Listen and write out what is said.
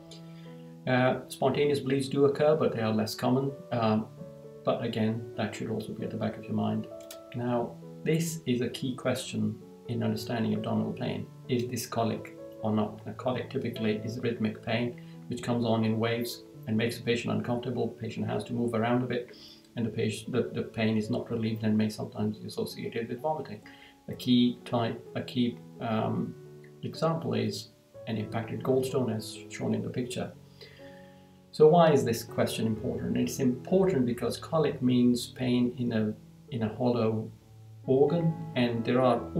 Spontaneous bleeds do occur, but they are less common. But again, that should also be at the back of your mind. Now, this is a key question in understanding abdominal pain. Is this colic or not? A colic typically is rhythmic pain, which comes on in waves and makes the patient uncomfortable. The patient has to move around a bit, and the pain is not relieved and may sometimes be associated with vomiting. A key example is an impacted gallstone, as shown in the picture. So why is this question important? It's important because colic means pain in a hollow organ, and there are